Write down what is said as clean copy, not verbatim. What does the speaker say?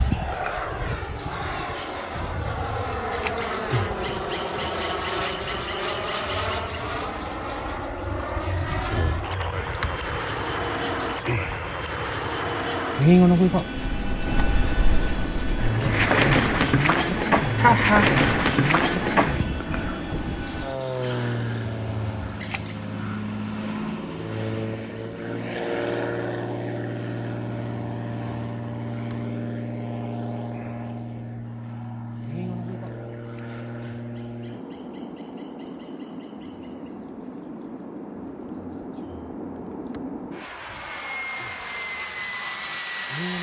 Ngono kuwi kok. Haha. Ngono kuwi kok.